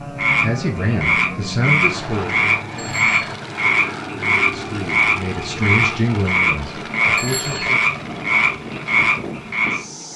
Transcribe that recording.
As he ran, the sound of Scrooge made a strange jingling noise.